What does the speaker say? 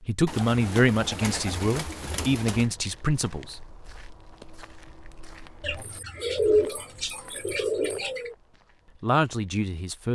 He took the money very much against his will, even against his principles. Largely due to his first